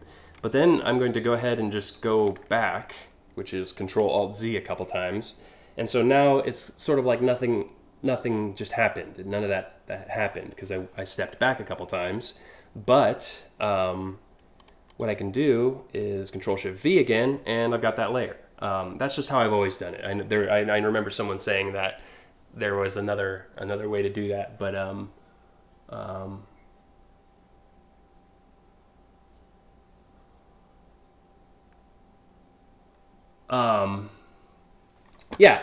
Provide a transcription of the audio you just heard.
But then I'm going to go ahead and just go back, which is Control-Alt-Z a couple times. And so now it's sort of like nothing just happened. None of that happened because I stepped back a couple times. But what I can do is Control-Shift-V again, and I've got that layer. That's just how I've always done it. I remember someone saying that there was another way to do that, but yeah,